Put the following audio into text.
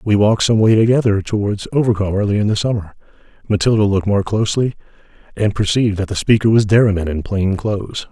We walked some way together towards Overcombe early in the summer. Matilda looked more closely and perceived that the speaker was Derriman in plain clothes.